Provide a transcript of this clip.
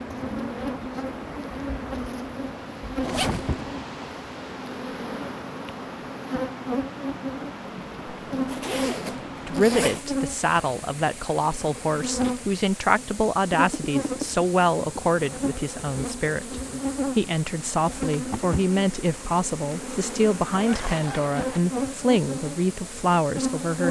Riveted to the saddle of that colossal horse, whose intractable audacities so well accorded with his own spirit. He entered softly, for he meant, if possible, to steal behind Pandora and fling the wreath of flowers over her